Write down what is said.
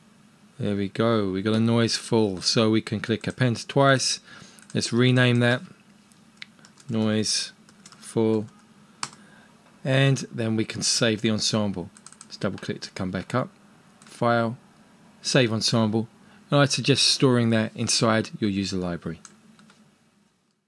There we go, we got a noise full, so we can click append twice. Let's rename that noise full, and then we can save the ensemble. Let's double click to come back up, file, save ensemble, and I'd suggest storing that inside your user library.